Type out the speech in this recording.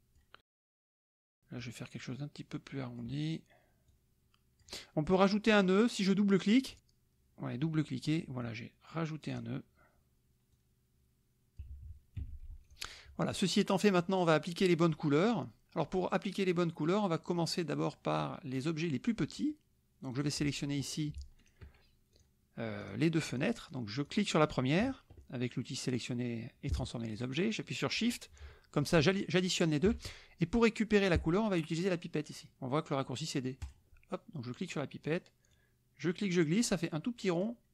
Là, je vais faire quelque chose d'un petit peu plus arrondi. On peut rajouter un nœud si je double-clique. Ouais, double-cliquer. Voilà, j'ai rajouté un nœud. Voilà, ceci étant fait, maintenant on va appliquer les bonnes couleurs. Alors pour appliquer les bonnes couleurs, on va commencer d'abord par les objets les plus petits. Donc je vais sélectionner ici les deux fenêtres. Donc je clique sur la première avec l'outil sélectionner et transformer les objets. J'appuie sur Shift. Comme ça, j'additionne les deux. Et pour récupérer la couleur, on va utiliser la pipette ici. On voit que le raccourci c'est D. Hop, donc je clique sur la pipette. Je clique, je glisse, ça fait un tout petit rond.